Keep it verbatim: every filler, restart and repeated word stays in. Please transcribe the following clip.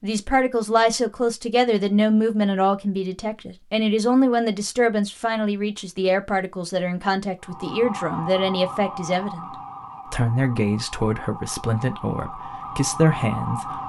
These particles lie so close together that no movement at all can be detected, and it is only when the disturbance finally reaches the air particles that are in contact with the eardrum that any effect is evident. Turn their gaze toward her resplendent orb, kiss their hands,